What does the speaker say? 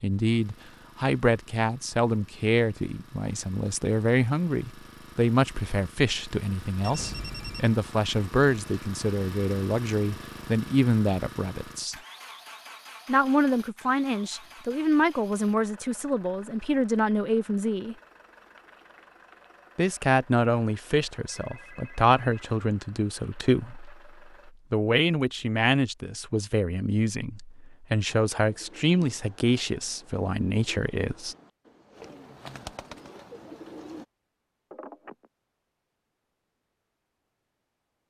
Indeed, high-bred cats seldom care to eat mice unless they are very hungry. They much prefer fish to anything else, and the flesh of birds they consider a greater luxury than even that of rabbits. Not one of them could fly an inch, though even Michael was in words of 2 syllables, and Peter did not know A from Z. This cat not only fished herself, but taught her children to do so too. The way in which she managed this was very amusing, and shows how extremely sagacious feline nature is.